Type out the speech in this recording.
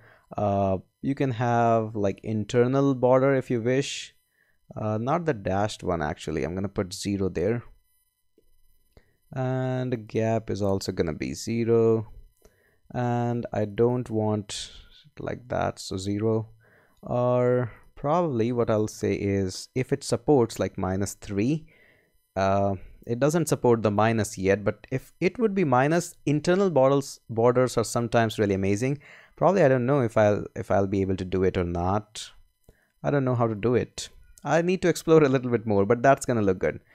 You can have like internal border if you wish, not the dashed one actually. I'm gonna put 0 there, and the gap is also gonna be 0, and I don't want like that, so 0. Or probably what I'll say is, if it supports like -3, it doesn't support the minus yet, but if it would be minus, internal borders are sometimes really amazing. Probably I don't know if I'll be able to do it or not. I don't know how to do it. I need to explore a little bit more, but that's gonna look good.